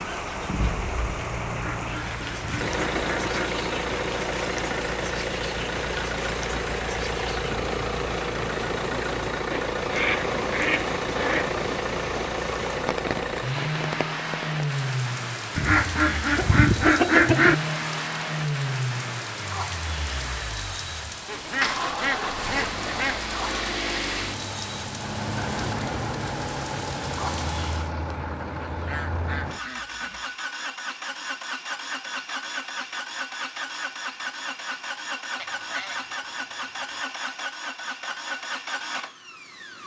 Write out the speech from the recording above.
(no speech)